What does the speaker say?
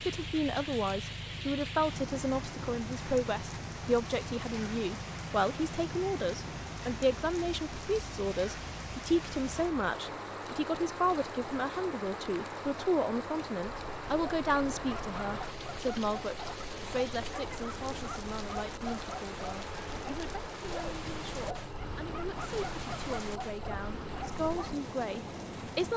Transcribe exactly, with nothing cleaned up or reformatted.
If it had been otherwise, he would have felt it as an obstacle in his progress, the object he had in view. Well, he's taken orders, and the examination produced his orders fatigued him so much that he got his father to give him a hundred or two for a tour on the continent." "I will go down and speak to her," said Margaret, afraid lest Dixon's harshness of manner might wound the poor girl. "You had better be wearing blue shorts, and it will look so pretty too on your grey gown. Scarlet and grey. Is not